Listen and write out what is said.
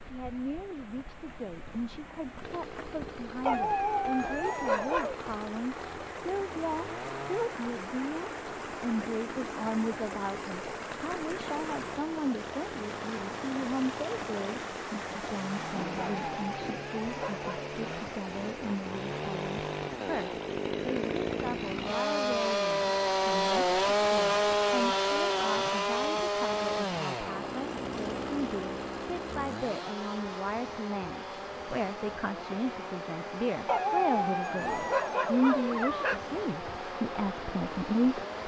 She had nearly reached the gate when she heard steps close behind her, and Drake was calling, "Sylvia, Sylvia, dear." And Drake's arm was about her. "I wish I had someone to send with you to see you home safely," Mrs. Jones said, with anxiously as they stood together in the little carriage. First, they would travel all day and straight off a valuable cargo of alpaca, goats, and deer, bit by bit along the wire to land, where they conscientiously drank beer. "Well, little girl, whom do you wish to see?" he asked pleasantly.